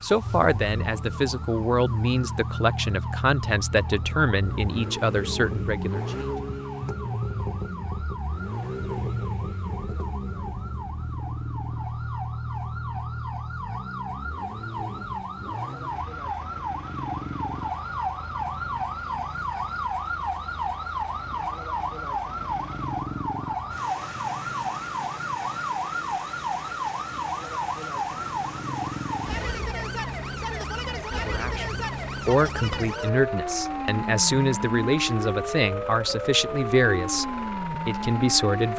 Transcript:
So far then as the physical world means the collection of contents that determine in each other certain regular changes. Or complete inertness, and as soon as the relations of a thing are sufficiently various, it can be sorted